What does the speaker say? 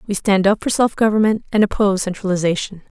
We stand up for self-government and oppose centralization.